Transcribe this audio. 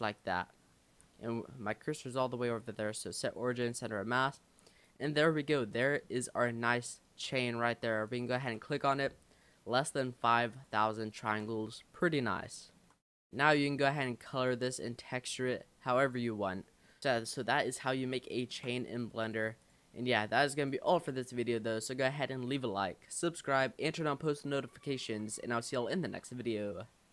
like that. And my cursor's all the way over there, so set origin, center of mass. And there we go. There is our nice chain right there. We can go ahead and click on it. Less than 5,000 triangles. Pretty nice. Now you can go ahead and color this and texture it however you want. So that is how you make a chain in Blender. And yeah, that is going to be all for this video though. So go ahead and leave a like, subscribe, and turn on post notifications. And I'll see y'all in the next video.